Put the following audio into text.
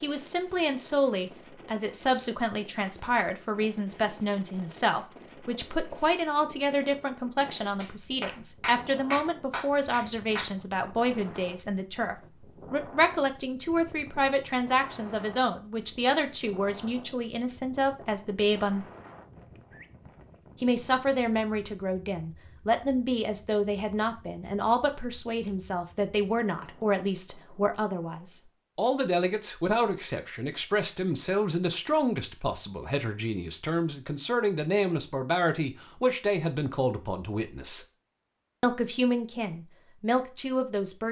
He was simply and solely, as it subsequently transpired for reasons best known to himself, which put quite an altogether different complexion on the proceedings, after the moment before's observations about boyhood days and the turf, recollecting 2 or 3 private transactions of his own, which the other 2 were as mutually innocent of as the babe on... He may suffer their memory to grow dim, let them be as though they had not been, and all but persuade himself that they were not, or at least were otherwise. All the delegates, without exception, expressed themselves in the strongest possible heterogeneous terms concerning the nameless barbarity which they had been called upon to witness. Milk of human kin, milk too of those